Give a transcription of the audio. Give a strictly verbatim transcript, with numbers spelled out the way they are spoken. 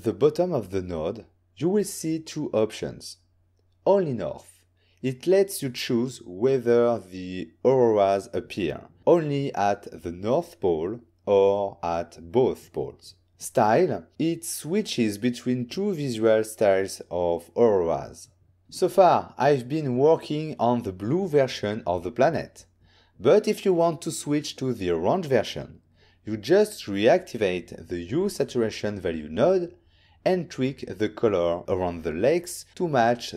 the bottom of the node, you will see two options. Only north. It lets you choose whether the auroras appear only at the North Pole or at both poles. Style, it switches between two visual styles of auroras. So far, I've been working on the blue version of the planet, but if you want to switch to the orange version, you just reactivate the hue saturation value node and tweak the color around the lakes to match